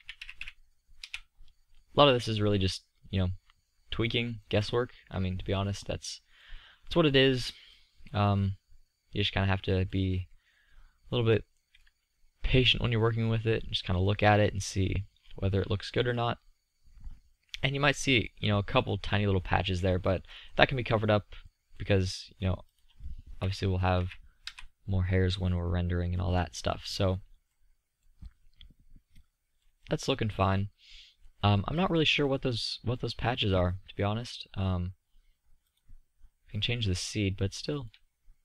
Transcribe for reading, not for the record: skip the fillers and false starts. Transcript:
A lot of this is really just, tweaking, guesswork. I mean, to be honest, that's what it is. You just kind of have to be a little bit patient when you're working with it. Just kind of look at it and see whether it looks good or not. And you might see, a couple tiny little patches there, but that can be covered up because, obviously we'll have more hairs when we're rendering and all that stuff. So that's looking fine. I'm not really sure what those patches are, to be honest. I can change the seed, but still,